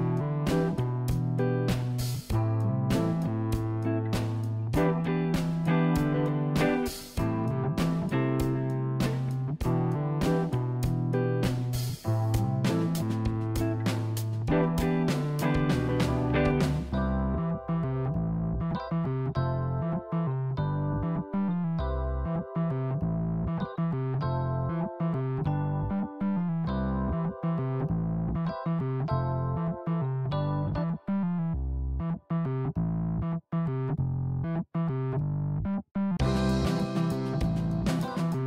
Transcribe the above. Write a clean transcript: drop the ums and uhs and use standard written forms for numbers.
(no speech)